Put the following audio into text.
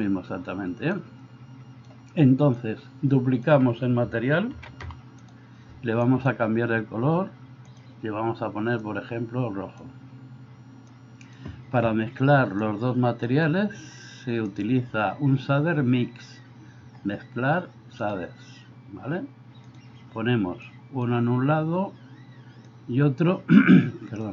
mismo exactamente, ¿eh? Entonces duplicamos el material, le vamos a cambiar el color y vamos a poner, por ejemplo, rojo. Para mezclar los dos materiales se utiliza un shader mix, mezclar shaders, ¿vale? Ponemos uno en un lado y otro perdón,